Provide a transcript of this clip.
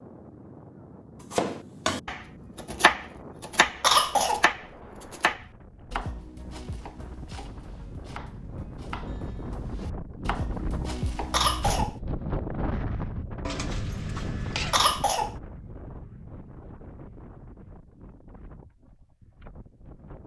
(no speech)